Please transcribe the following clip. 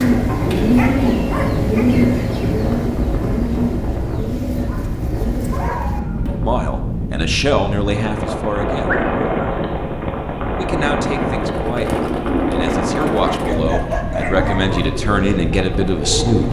Mile, and a shell nearly half as far again. We can now take things quietly, and as it's your watch below, I'd recommend you to turn in and get a bit of a snooze.